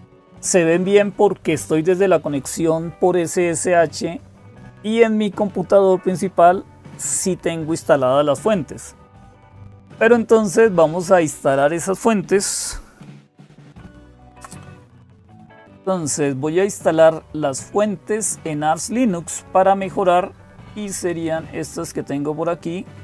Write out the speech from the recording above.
se ven bien porque estoy desde la conexión por SSH y en mi computador principal sí tengo instaladas las fuentes. Pero entonces vamos a instalar esas fuentes. Entonces voy a instalar las fuentes en Arch Linux para mejorar, y serían estas que tengo por aquí.